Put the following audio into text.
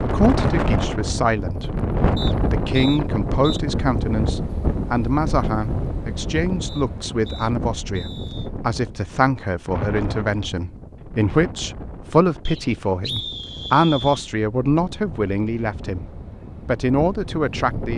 Comte de Guiche was silent. The king composed his countenance, and Mazarin exchanged looks with Anne of Austria, as if to thank her for her intervention, in which, full of pity for him, Anne of Austria would not have willingly left him. But in order to attract the